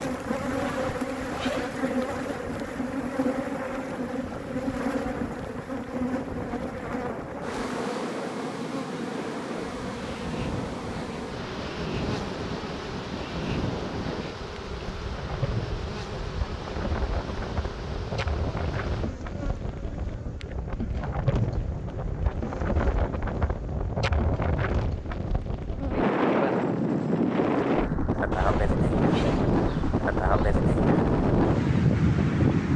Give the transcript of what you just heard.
Kata apa ini?